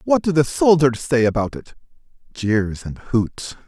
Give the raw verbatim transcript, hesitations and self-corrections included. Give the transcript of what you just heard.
What do the soldiers say about it? Jeers and hoots.